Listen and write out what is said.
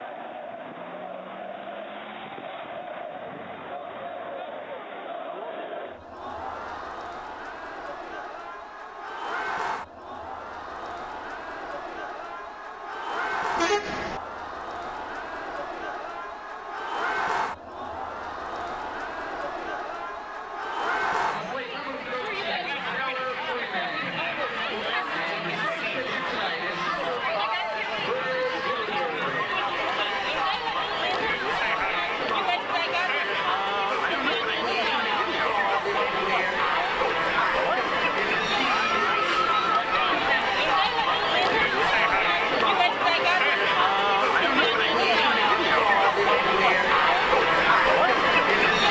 (no speech)